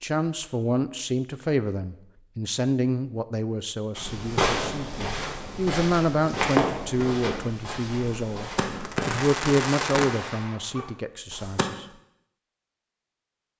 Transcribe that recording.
Chance for once seemed to favour them in sending what they were so assiduously seeking. He was a man about 22 or 23 years old, but who appeared much older from the ascetic exercises.